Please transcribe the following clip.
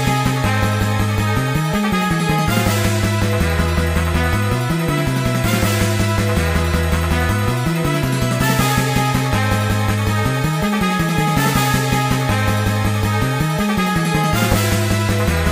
(no speech)